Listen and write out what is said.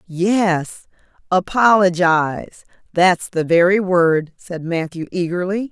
Yes, apologize. That's the very word, said Matthew eagerly.